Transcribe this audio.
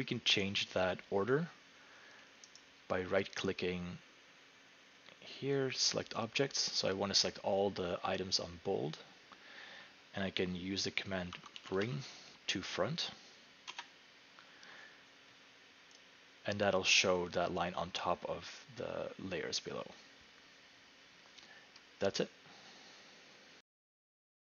We can change that order by right-clicking here, select objects. So I want to select all the items on bold, and I can use the command bring to front, and that'll show that line on top of the layers below. That's it.